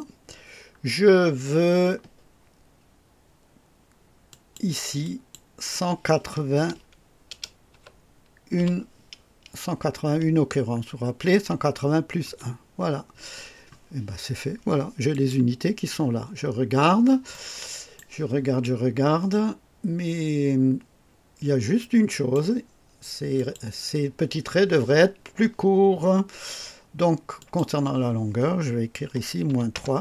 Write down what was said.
Je veux ici 181 occurrences. Vous vous rappelez, 180 plus 1. Voilà. Et ben c'est fait. Voilà, j'ai les unités qui sont là. Je regarde. Mais il y a juste une chose. Ces petits traits devraient être plus courts. Donc, concernant la longueur, je vais écrire ici -3.